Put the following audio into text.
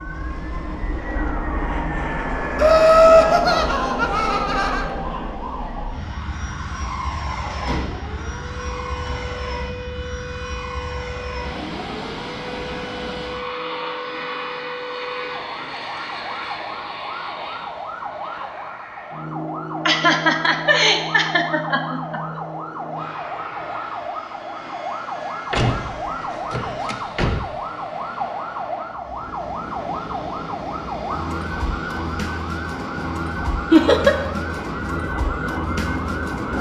(no speech)